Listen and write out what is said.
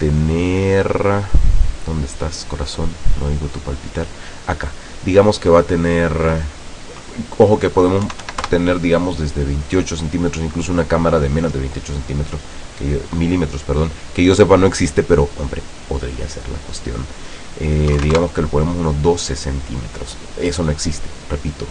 tener... ¿Dónde estás, corazón? No oigo tu palpitar. Acá. Digamos que va a tener... Ojo que podemos tener, digamos, desde 28 centímetros, incluso una cámara de menos de 28 milímetros, que yo sepa no existe, pero, hombre, podría ser la cuestión. Digamos que le ponemos unos 12 centímetros. Eso no existe, repito.